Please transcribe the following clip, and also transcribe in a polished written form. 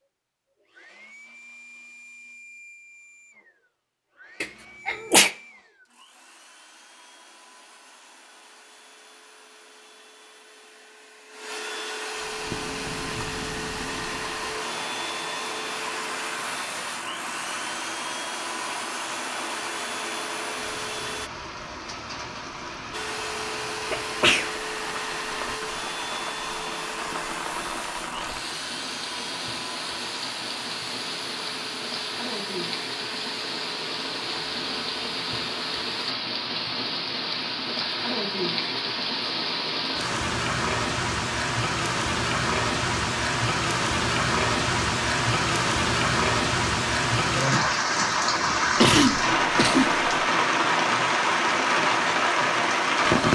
(no speech)